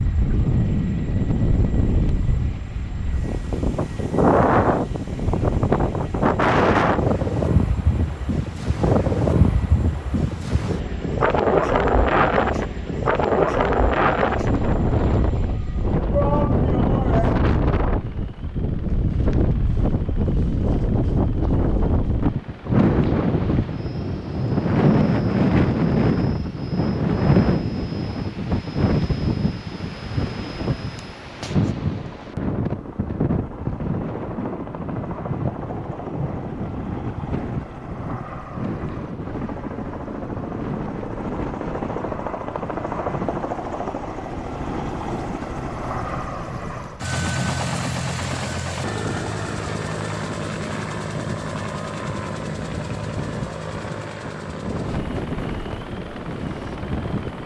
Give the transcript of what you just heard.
(no speech)